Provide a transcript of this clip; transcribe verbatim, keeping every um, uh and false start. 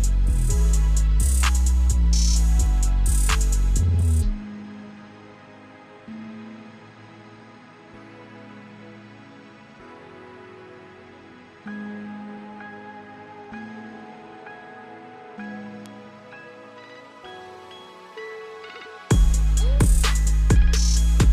(no speech)